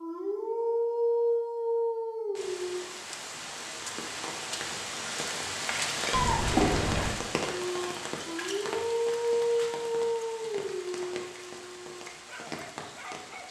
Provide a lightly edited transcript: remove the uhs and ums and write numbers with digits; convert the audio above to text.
(no speech)